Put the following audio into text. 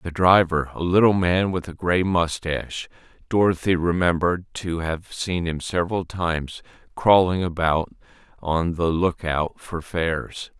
The driver, a little man with a gray mustache. Dorothy remembered to have seen him several times crawling about on the lookout for fares.